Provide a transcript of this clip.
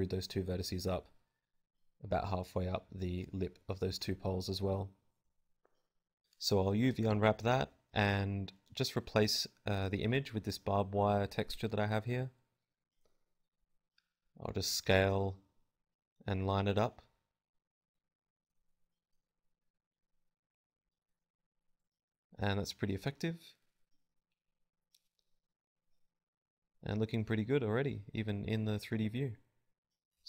those two vertices up about halfway up the lip of those two poles as well. So I'll UV unwrap that and just replace the image with this barbed wire texture that I have here. I'll just scale and line it up. And that's pretty effective. And looking pretty good already, even in the 3D view.